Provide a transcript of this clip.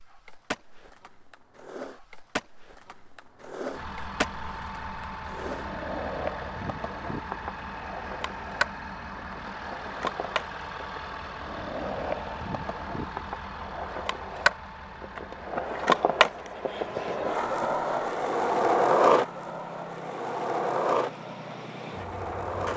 (no speech)